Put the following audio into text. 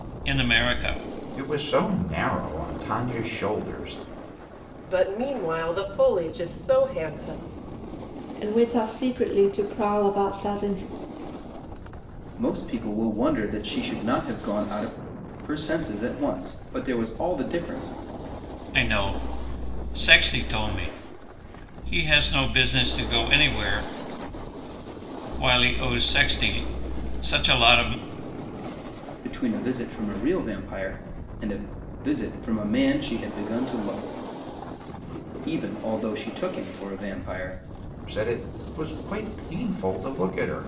in America. It was so narrow on Tanya's shoulders. But meanwhile, the foliage is so handsome. And we're taught secretly to prowl about southern. Most people will wonder that she should not have gone out of her senses at once, but there was all the difference. I know. Sexty told me. He has no business to go anywhere while he owes Sexty such a lot of... Between a visit from a real vampire and a visit from a man she had begun to love, even although she took him for a vampire. Said it was quite painful to look at her.